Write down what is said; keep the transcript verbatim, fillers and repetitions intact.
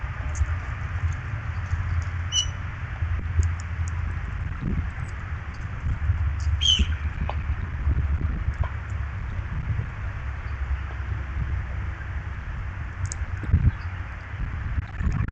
(no speech)